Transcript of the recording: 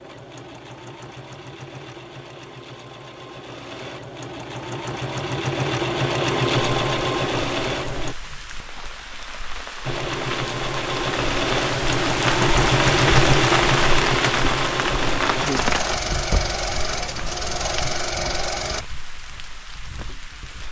(no speech)